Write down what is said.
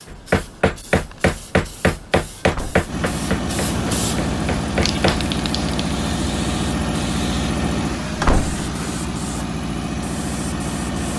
(no speech)